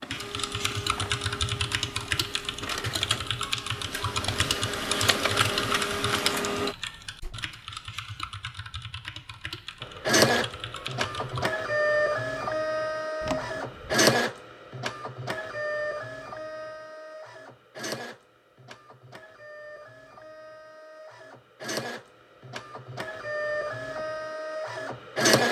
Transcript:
(no speech)